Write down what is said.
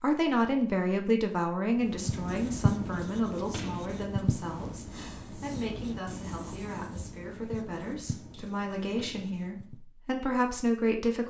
Are they not invariably devouring and destroying some vermin a little smaller than themselves, and making thus a healthier atmosphere for their betters? To my legation here, and perhaps no great difficulty